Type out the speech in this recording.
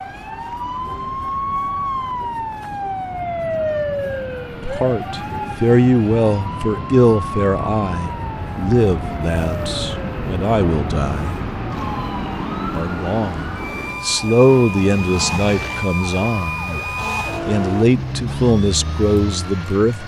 Part, fare you well, for ill fare I. Live, lads, when I will die. Are long, slow the endless night comes on, and late to fullness grows the birth